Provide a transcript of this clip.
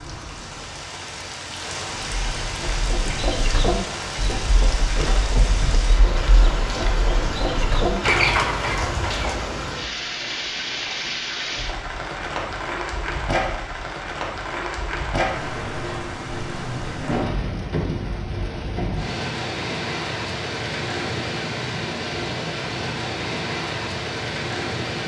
(no speech)